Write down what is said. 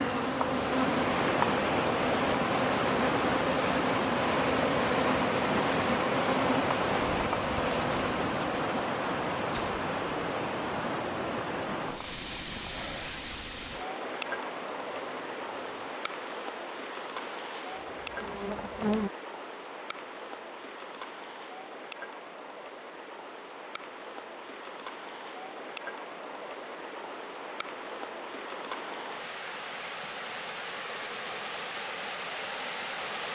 (no speech)